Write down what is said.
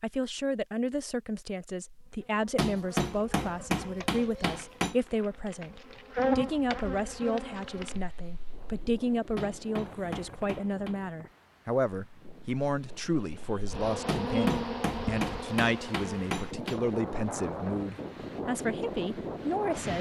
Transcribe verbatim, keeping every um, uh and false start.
I feel sure that under the circumstances, the absent members of both classes would agree with us if they were present. Digging up a rusty old hatchet is nothing, but digging up a rusty old grudge is quite another matter. However, he mourned truly for his lost companion, and tonight he was in a particularly pensive mood. As for Hippy, Nora says